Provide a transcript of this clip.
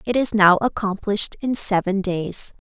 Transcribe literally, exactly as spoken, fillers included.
It is now accomplished in seven days.